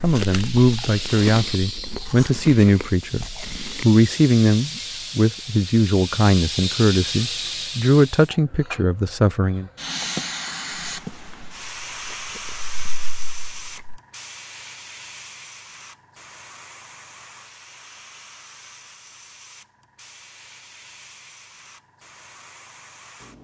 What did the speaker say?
Some of them, moved by curiosity, went to see the new preacher, who, receiving them with his usual kindness and courtesy, drew a touching picture of the suffering.